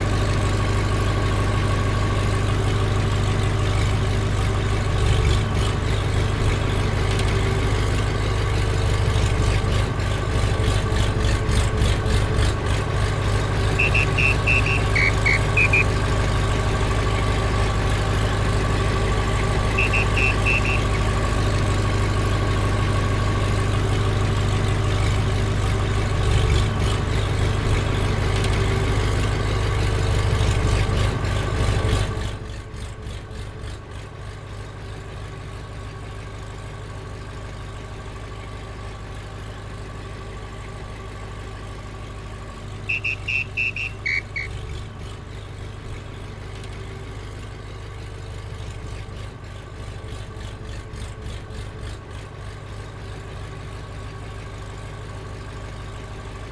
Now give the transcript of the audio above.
(no speech)